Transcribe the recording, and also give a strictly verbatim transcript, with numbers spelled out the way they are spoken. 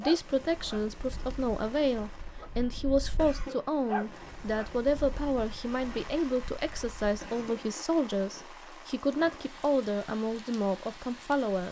These protections proved of no avail, and he was forced to own that whatever power he might be able to exercise over his soldiers, he could not keep order amongst the mob of camp followers.